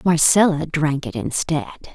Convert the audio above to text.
Marcella drank it instead.